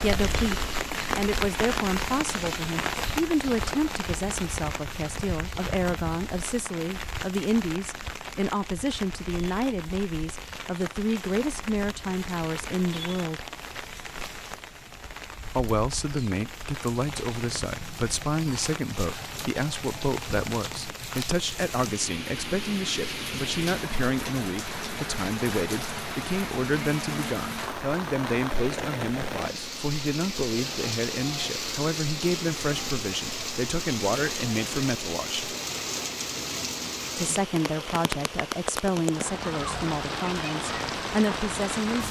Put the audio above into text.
Pierre de Puy, and it was therefore impossible for him even to attempt to possess himself of Castile, of Aragon, of Sicily, of the Indies, in opposition to the united navies of the three greatest maritime powers in the world. "Oh well," said the mate, "get the lights over the side." But spying the second boat, he asked what boat that was. They touched at Augustine, expecting the ship, but she not appearing in a week, the time they waited, the king ordered them to be gone, telling them they imposed on him with lies, for he did not believe they had any ship. However, he gave them fresh provision. They took in water and made for Methelage. To second their project of expelling the seculars from all the convents, and of possessing